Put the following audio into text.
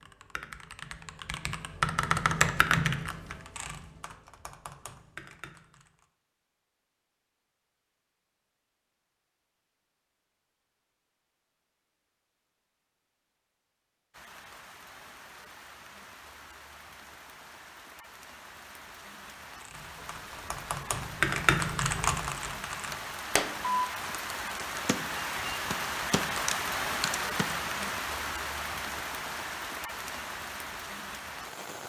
(no speech)